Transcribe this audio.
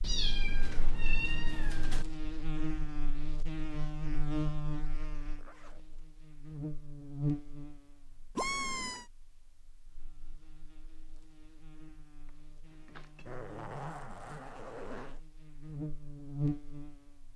(no speech)